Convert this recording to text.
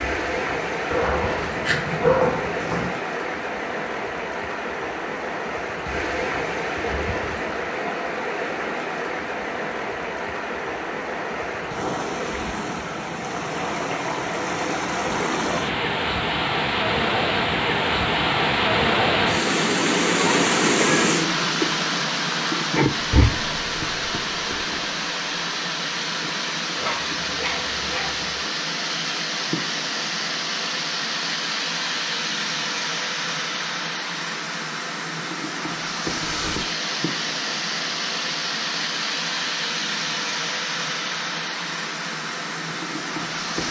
(no speech)